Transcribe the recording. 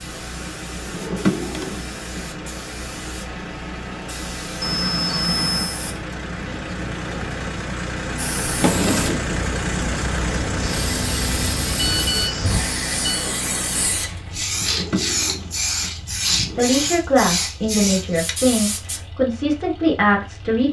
The leisure class, in the nature of things, consistently acts to